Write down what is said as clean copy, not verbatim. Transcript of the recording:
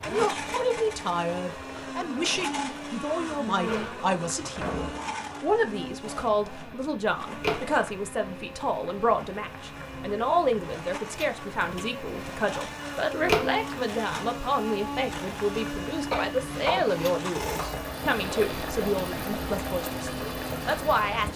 and you're horribly tired, and wishing with all your might I wasn't here. One of these was called Little John, because he was 7 feet tall and broad to match, and in all England there could scarce be found his equal with a cudgel. But reflect, madame, upon the effect which will be produced by the sale of your jewels. Coming to, said the old man, less boisterous. That's why I asked